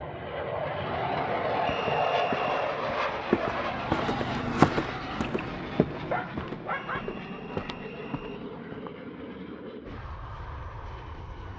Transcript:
(no speech)